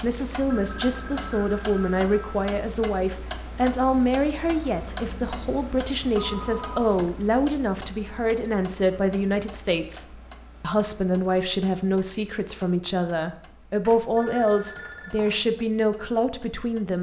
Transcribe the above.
Mrs. Hillmer is just the sort of woman I require as a wife, and I'll marry her yet if the whole British nation says 'Oh' loud enough to be heard and answered by the United States. A husband and wife should have no secrets from each other. Above all else, there should be no cloud between them.